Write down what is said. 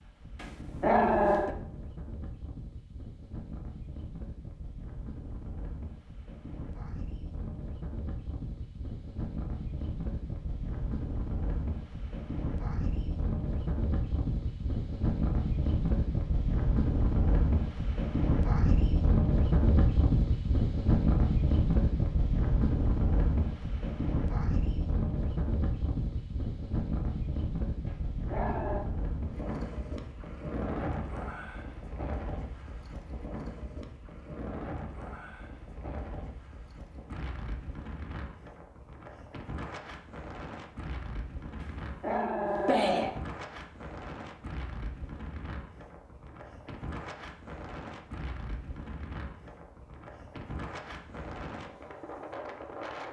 (no speech)